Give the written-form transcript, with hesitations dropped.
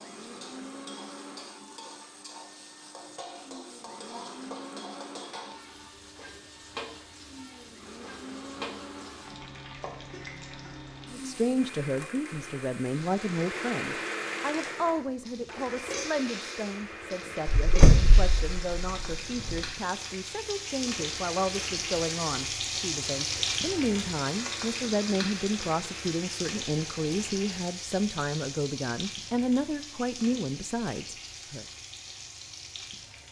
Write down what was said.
Strange to her, greet Mr. Redmayne like an old friend. I have always heard it called a splendid stone, said Sepia, who was questioned, though not her features, passed through several changes while all this was going on. She was anxious. In the meantime, Mr. Redmayne had been prosecuting certain inquiries he had some time ago begun, and another quite new one besides.